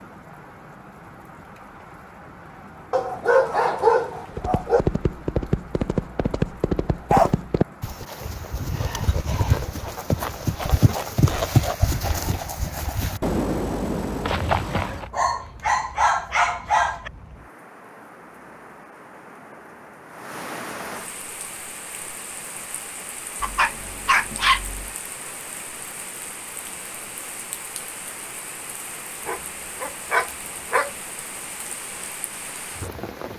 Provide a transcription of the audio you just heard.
(no speech)